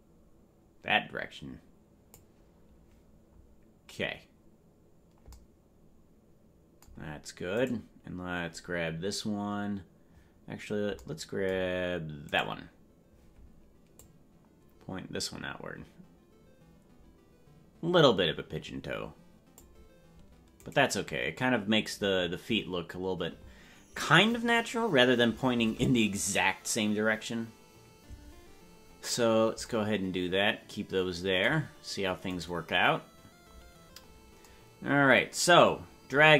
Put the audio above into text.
That direction. Okay. That's good. And let's grab this one. Actually, let's grab that one. Point this one outward. A little bit of a pigeon toe. But that's okay. It kind of makes the feet look a little bit kind of natural rather than pointing in the exact same direction. So let's go ahead and do that. Keep those there. See how things work out. Alright, so dragon.